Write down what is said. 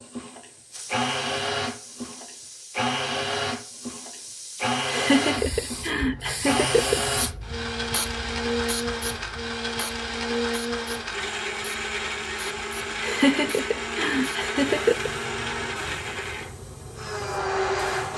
(no speech)